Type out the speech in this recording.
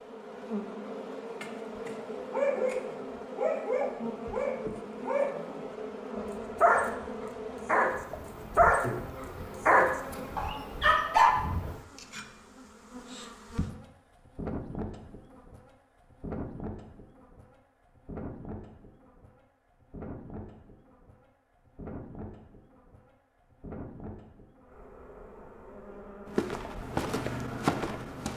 (no speech)